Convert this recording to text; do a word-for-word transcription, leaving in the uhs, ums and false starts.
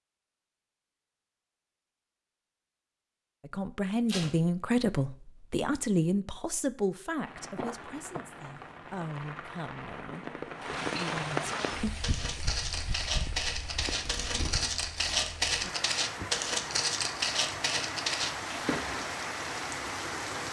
Comprehending the incredible, the utterly impossible fact of his presence there. Oh, come on.